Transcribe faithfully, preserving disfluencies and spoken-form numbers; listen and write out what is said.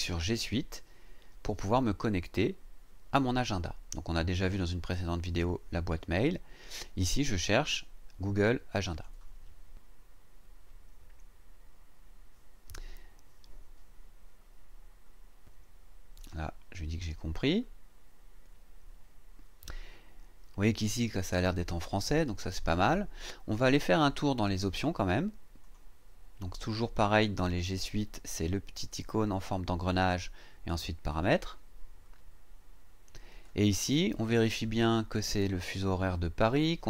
sur G Suite pour pouvoir me connecter à mon agenda. Donc on a déjà vu dans une précédente vidéo la boîte mail. Ici je cherche Google Agenda. Là, je lui dis que j'ai compris. Vous voyez qu'ici ça a l'air d'être en français, donc ça c'est pas mal. On va aller faire un tour dans les options quand même. Donc toujours pareil dans les G Suite, c'est le petit icône en forme d'engrenage et ensuite paramètres. Et ici, on vérifie bien que c'est le fuseau horaire de Paris,